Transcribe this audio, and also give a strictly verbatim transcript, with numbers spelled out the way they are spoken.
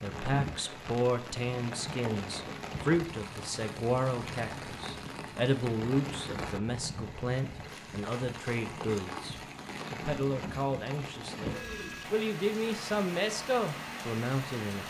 The packs bore tanned skins, fruit of the saguaro cactus, edible roots of the mescal plant, and other trade goods. The peddler called anxiously, "Will you give me some mescal?" To a mountain in a